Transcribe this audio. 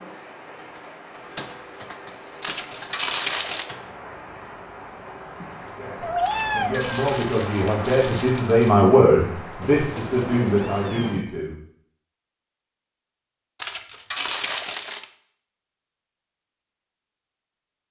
And yet more because we have dared to disobey my word. This is the doom that I doom you to.